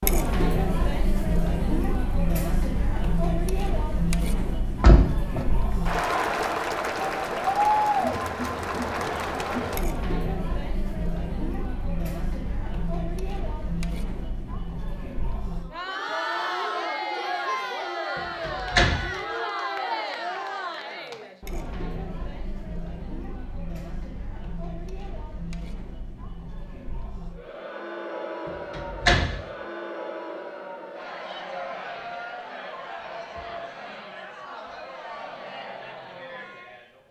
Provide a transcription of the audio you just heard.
(no speech)